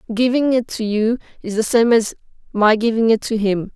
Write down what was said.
Giving it to you is the same as my giving it to him.